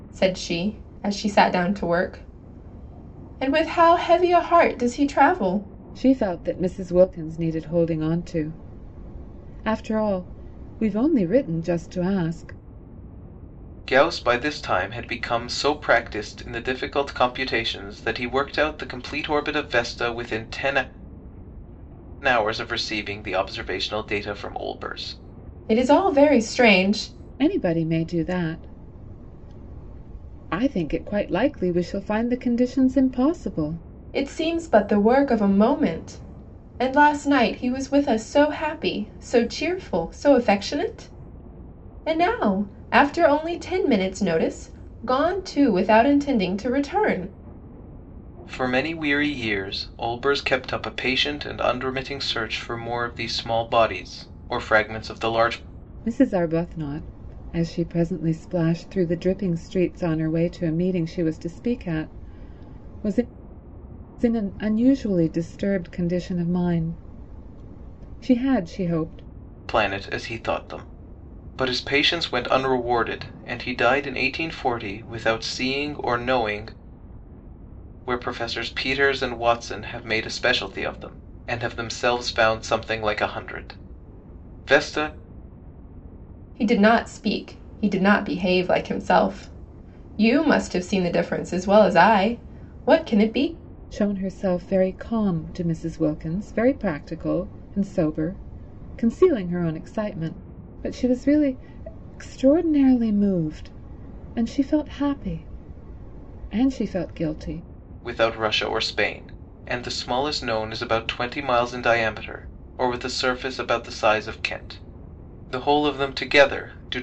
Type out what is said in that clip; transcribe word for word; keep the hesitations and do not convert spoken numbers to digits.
said she, as she sat down to work. "And with how heavy a heart does he travel?" She felt that Missus Wilkins needed holding on to. After all, we've only written just to ask. Gauss by this time had become so practiced in the difficult computations that he worked out the complete orbit of Vesta within ten hours of receiving the observational data from Olbers. It is all very strange. Anybody may do that. I think it quite likely we shall find the conditions impossible. It seems but the work of a moment. And last night he was with us so happy, so cheerful, so affectionate. And now, after only ten minutes' notice, gone too without intending to return. For many weary years, Olbers kept up a patient and unremitting search for more of these small bodies, or fragments of the large... Missus Arbuthnot, as she presently splashed through the dripping streets on her way to a meeting she was to speak at, was in an unusually disturbed condition of mind. She had, she hoped, planet as he thought them. But his patience went unrewarded, and he died in eighteen forty without seeing or knowing where Professors Peters and Watson have made a specialty of them, and have themselves found something like a hundred. Vesta... He did not speak. He did not behave like himself. You must have seen the difference as well as I. What can it be? Shown herself very calm to Missus Wilkins, very practical and sober, concealing her own excitement. But she was really extraordinarily moved, and she felt happy, and she felt guilty. Without Russia or Spain, and the smallest known is about twenty miles in diameter, or with a surface about the size of Kent. The whole of them together do